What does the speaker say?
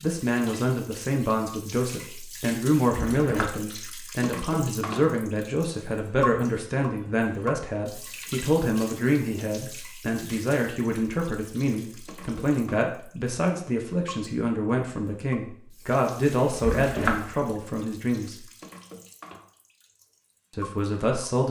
This man was under the same bonds with Joseph, and grew more familiar with him, and upon his observing that Joseph had a better understanding than the rest had, he told him of a dream he had, and desired he would interpret its meaning, complaining that, besides the afflictions he underwent from the king, God did also add to him trouble from his dreams. Joseph was thus sold